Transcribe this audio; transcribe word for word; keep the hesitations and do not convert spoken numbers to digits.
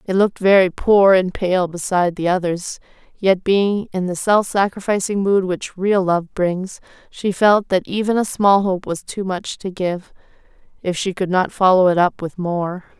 It looked very poor and pale beside the others, yet being in the self-sacrificing mood which real love brings, she felt that even a small hope was too much to give, if she could not follow it up with more.